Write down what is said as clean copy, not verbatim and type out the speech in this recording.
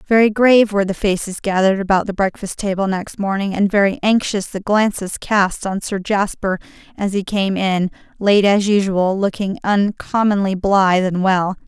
Very grave were the faces gathered about the breakfast table next morning, and very anxious the glances cast on Sir Jasper as he came in, late as usual, looking uncommonly blithe and well.